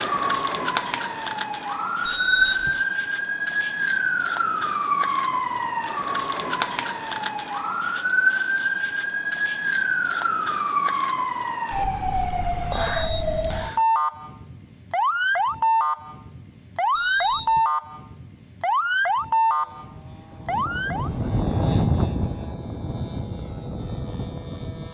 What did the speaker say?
(no speech)